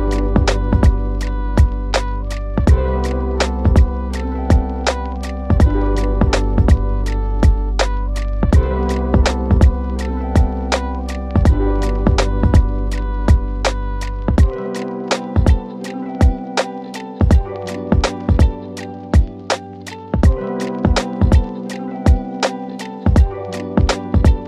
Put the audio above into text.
(no speech)